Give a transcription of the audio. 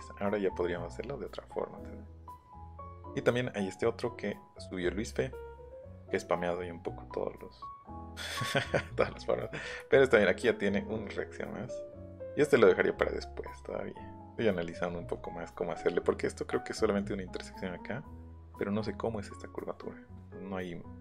Ahora ya podríamos hacerlo de otra forma también. Y también hay este otro que subió Luis Fe, que he spameado ahí un poco todas las formas. Pero también aquí ya tiene una reacción más. Y este lo dejaría para después todavía. Estoy analizando un poco más cómo hacerle, porque esto creo que es solamente una intersección acá, pero no sé cómo es esta curvatura. No hay